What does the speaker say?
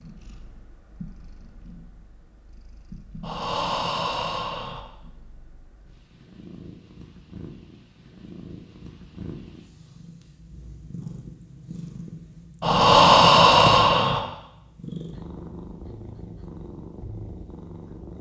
(no speech)